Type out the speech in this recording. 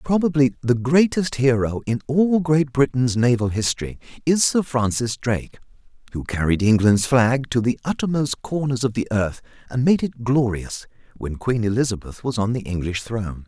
Probably the greatest hero in all Great Britain's naval history is Sir Francis Drake, who carried England's flag to the uttermost corners of the earth and made it glorious when Queen Elizabeth was on the English throne.